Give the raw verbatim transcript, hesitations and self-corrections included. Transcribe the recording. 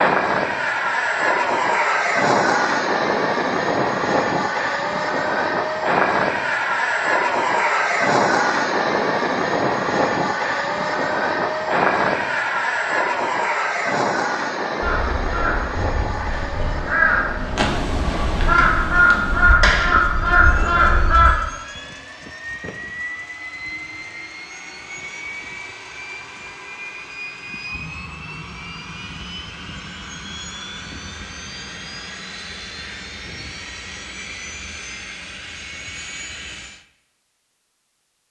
(no speech)